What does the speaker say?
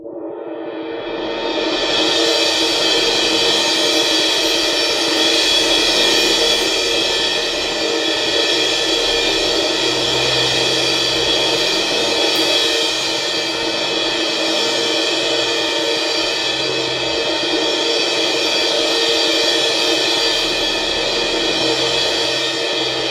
(no speech)